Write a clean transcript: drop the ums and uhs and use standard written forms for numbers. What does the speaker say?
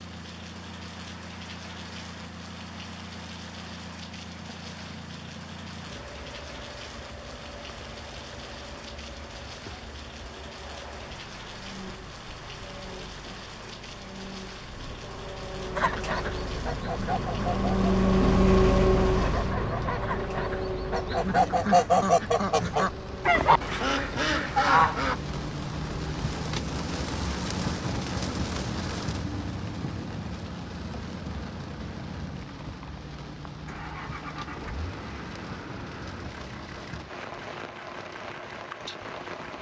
(no speech)